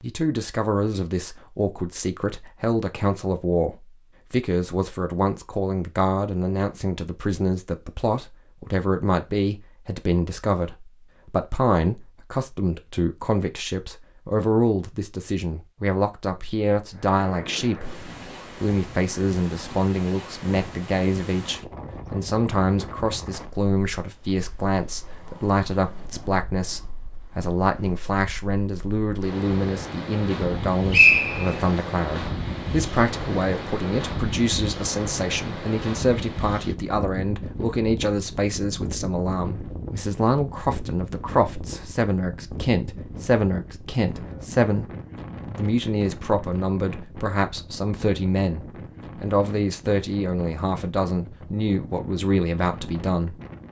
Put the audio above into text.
The two discoverers of this awkward secret held a council of war. Vickers was for at once calling the guard and announcing to the prisoners that the plot, whatever it might be, had been discovered. But Pine, accustomed to convict ships, overruled this decision. "We are locked up here to die like sheep." Gloomy faces and desponding looks met the gaze of each, and sometimes across this gloom shot a fierce glance that lighted up its blackness, as a lightning flash renders luridly luminous the indigo dullness of a thundercloud. This practical way of putting it produces a sensation, and the Conservative Party at the other end look in each other's faces with some alarm. "Mrs. Lionel Crofton of the Crofts, Sevenoaks, Kent, Sevenoaks, Kent, 7..." The mutineers proper numbered perhaps some 30 men, and of these 30 only half a dozen knew what was really about to be done.